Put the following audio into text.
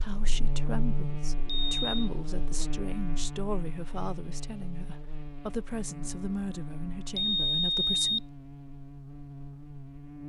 How she trembles at the strange story her father is telling her, of the presence of the murderer in her chamber and of the pursuit.